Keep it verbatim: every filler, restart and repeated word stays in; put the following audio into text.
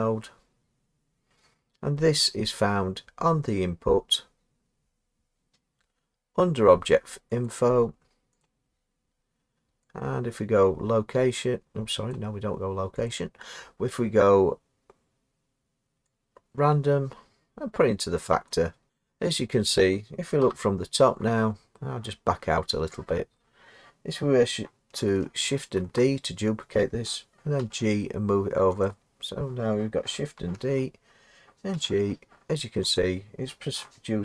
world, and this is found on the input under object info. And if we go location, I'm sorry, no, we don't go location. If we go random and put into the factor, as you can see, if we look from the top now, I'll just back out a little bit. If we were to shift and D to duplicate this, and then G and move it over. So now we've got shift and D and G. As you can see, it's produced